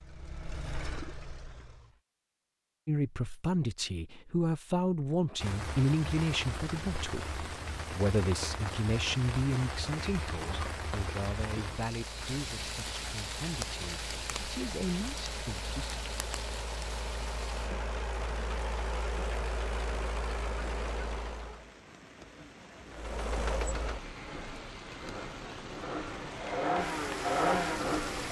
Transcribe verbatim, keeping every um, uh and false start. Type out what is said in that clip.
profundity who are found wanting in an inclination for the bottle, whether this inclination be an exciting cause, or rather a valid proof of such profundity, it is a nice thing.